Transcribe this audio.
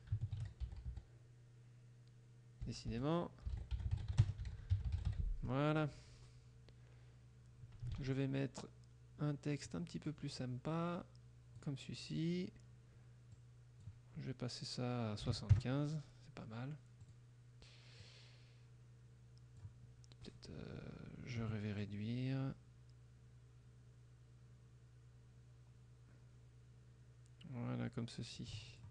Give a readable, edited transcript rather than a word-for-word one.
Décidément. Voilà. Je vais mettre un texte un petit peu plus sympa, comme celui-ci. Je vais passer ça à 75, c'est pas mal. Peut-être je vais réduire. Voilà, comme ceci.